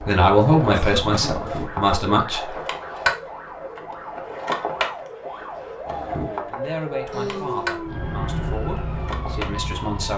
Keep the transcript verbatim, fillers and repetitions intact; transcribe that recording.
Then I will hold my post myself, Master Much. And there await my father, Master Forward, said Mistress Monsard.